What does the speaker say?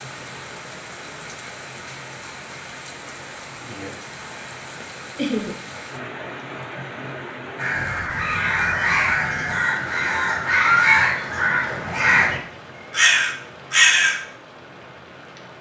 (no speech)